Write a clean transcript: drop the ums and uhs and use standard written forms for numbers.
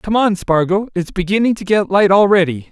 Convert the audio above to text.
Come on, Spargo, it's beginning to get light already.